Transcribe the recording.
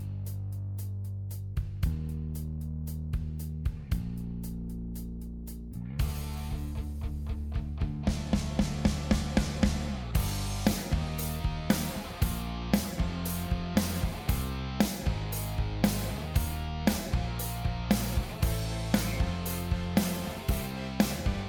(no speech)